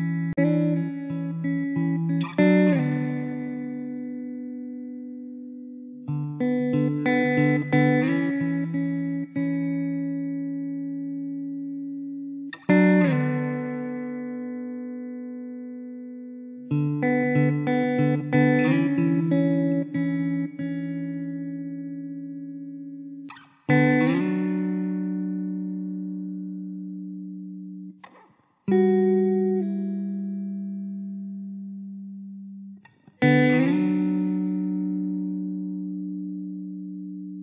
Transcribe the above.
(no speech)